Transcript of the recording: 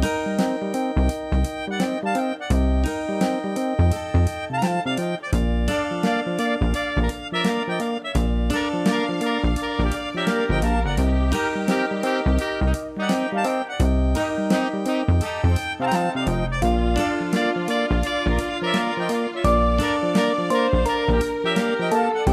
(no speech)